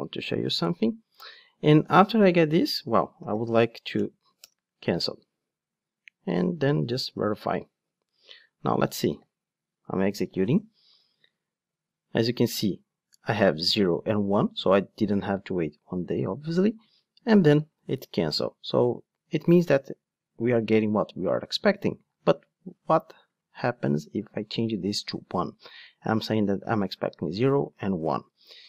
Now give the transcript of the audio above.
want to show you something. And after I get this, well, I would like to cancel and then just verify. Now let's see. I'm executing. As you can see, I have 0 and 1, so I didn't have to wait 1 day, obviously, and then it canceled. So it means that we are getting what we are expecting. But what happens if I change this to 1? I'm saying that I'm expecting 0 and 1.